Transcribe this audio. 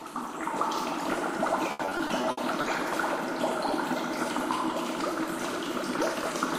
(no speech)